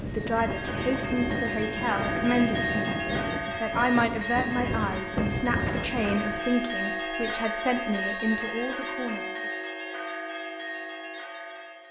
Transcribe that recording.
The driver hastened to the hotel recommended to me, that I might avert my eyes and snap the chain of thinking which had sent me into all the corners of the